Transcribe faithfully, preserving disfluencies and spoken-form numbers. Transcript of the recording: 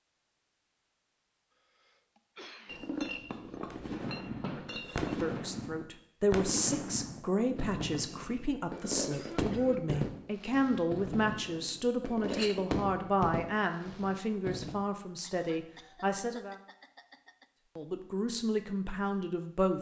Burke's throat. There were six grey patches creeping up the slope toward me. A candle with matches stood upon a table hard by, and, my fingers far from steady, I set about but gruesomely compounded of both